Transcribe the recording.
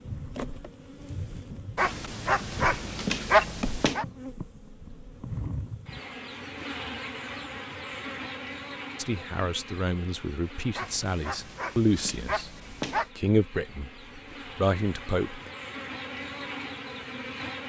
Harassed the Romans with repeated sallies. Lucius, King of Britain, writing to Pope